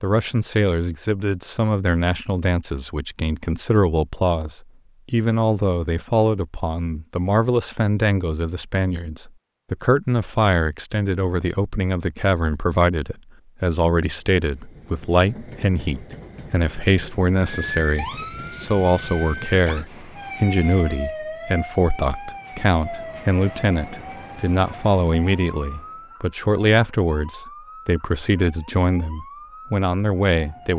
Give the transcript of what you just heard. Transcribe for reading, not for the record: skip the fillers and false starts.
the Russian sailors exhibited some of their national dances which gained considerable applause, even although they followed upon the marvelous fandangos of the Spaniards. The curtain of fire extended over the opening of the cavern provided it, as already stated, with light and heat, and if haste were necessary, so also were care, ingenuity, and forethought. Count and lieutenant did not follow immediately, but shortly afterwards they proceeded to join them. When on their way, they